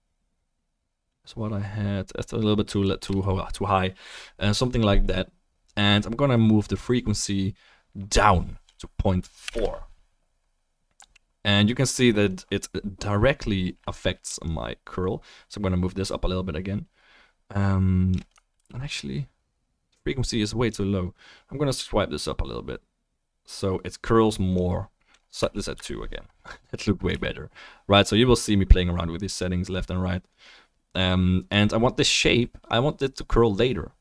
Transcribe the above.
That's what I had. That's a little bit too high. Something like that. And I'm gonna move the frequency down to 0.4. And you can see that it directly affects my curl. So I'm gonna move this up a little bit again. And actually, frequency is way too low. I'm gonna swipe this up a little bit so it curls more. Set this at 2 again. It looked way better, right? So you will see me playing around with these settings left and right. And I want this shape, I want it to curl later.